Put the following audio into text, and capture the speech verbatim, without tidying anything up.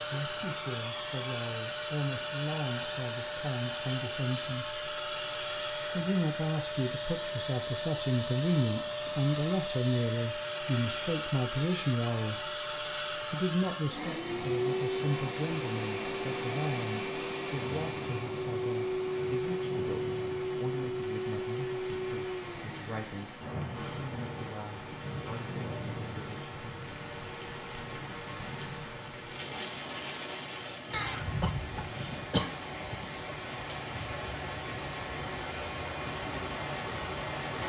Tissue sprawiały almost alarming by this apparent condescension. I do not ask you to put yourself to such inconvenience, and a letter merely. You mistake my position, Raoul. It is not respectful that a simple gentleman, but divine, should write to his sovereign. Is it true, Roger? One may commit magnificent feats with writing, even if they are unfit for publication.